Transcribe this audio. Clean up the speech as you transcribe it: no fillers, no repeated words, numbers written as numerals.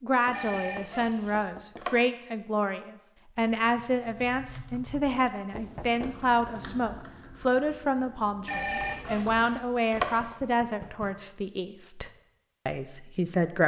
Gradually the sun rose, great and glorious, and as it advanced into the heaven a thin cloud of smoke floated from the palm tree and wound away across the desert towards the east. "He said